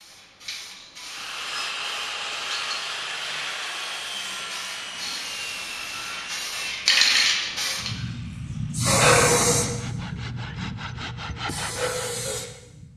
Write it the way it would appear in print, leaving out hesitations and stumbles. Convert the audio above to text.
(no speech)